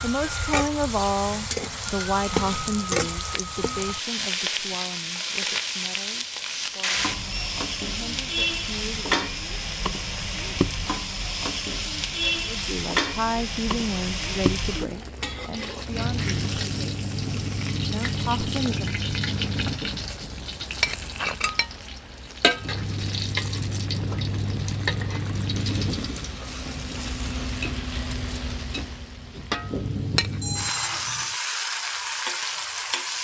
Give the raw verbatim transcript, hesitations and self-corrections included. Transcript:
The most telling of all the Weidhofen views is the basin of the Tuolumne with its meadows, forests, and hundreds of smooth ridges like high heaving waves ready to break, and beyond these the base. Mount Hoffman is a